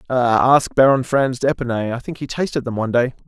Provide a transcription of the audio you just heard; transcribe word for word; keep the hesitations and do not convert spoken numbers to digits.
Uh, ask Baron Franz d'Epinay. I think he tasted them one day.